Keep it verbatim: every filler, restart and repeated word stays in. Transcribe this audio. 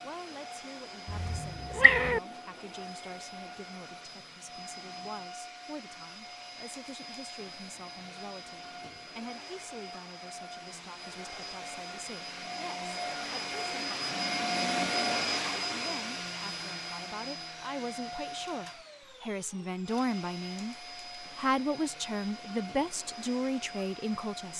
Well, let's hear what you have to say, said Colonel, after James Darcy had given what the detectives considered was, for the time, a sufficient history of himself and his relative, and had hastily gone over such of the stock as was kept outside the safe. Yes, at first I thought so. And then, after I thought about it, I wasn't quite sure. Harrison Van Doren by name, had what was termed the best jewelry trade in Colchester.